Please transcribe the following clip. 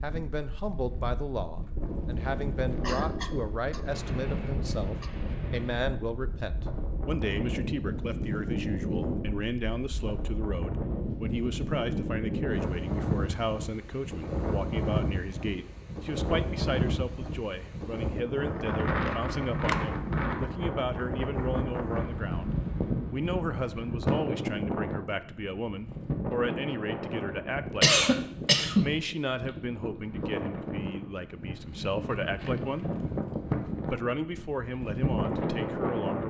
having been humbled by the law, and having been brought to a right estimate of himself, a man will repent. One day, Mr. Tebrick left the earth as usual and ran down the slope to the road, when he was surprised to find a carriage waiting before his house and a coachman walking about near his gate. She was quite beside herself with joy, running hither and thither, bouncing up on him, looking about her, and even rolling over on the ground. We know her husband was always trying to bring her back to be a woman, or at any rate to get her to act like one. May she not have been hoping to get him to be like a beast himself, or to act like one? But running before him led him on to take her along her